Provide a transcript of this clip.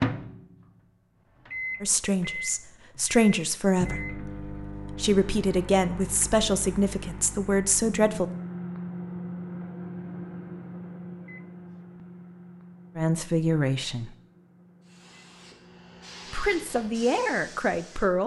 We're strangers, strangers forever. She repeated again with special significance the words so dreadful. Transfiguration. Prince of the air, cried Pearl.